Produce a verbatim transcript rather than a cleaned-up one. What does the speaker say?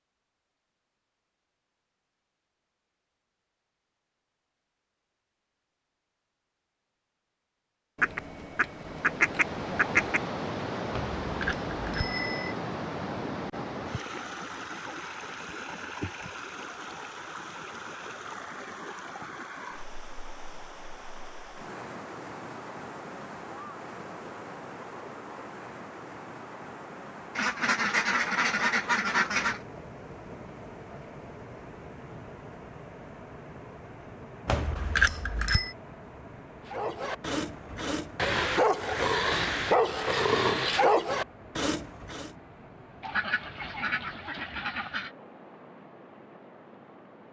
(no speech)